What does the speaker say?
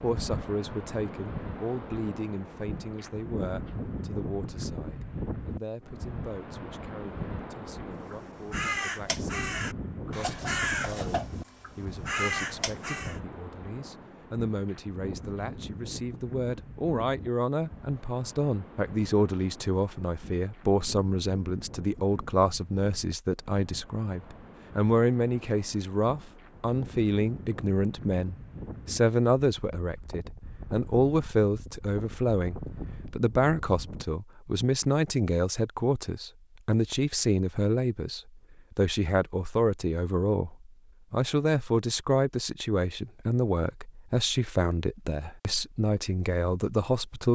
Poor sufferers were taken, all bleeding and fainting as they were, to the water side, and there put in boats which carried them, tossing on the rough waters of the Black Sea, across to Scutari. He was of course expected by the orderlies, and the moment he raised the latch he received the word, "All right, your honour," and passed on. In fact, these orderlies too often, I fear, bore some resemblance to the old class of nurses that I described, and were in many cases rough, unfeeling, ignorant men. 7 others were erected, and all were filled to overflowing, but the barrack hospital was Miss Nightingale's headquarters, and the chief scene of her labours, though she had authority over all. I shall therefore describe the situation and the work as she found it there. Miss Nightingale, that the hospital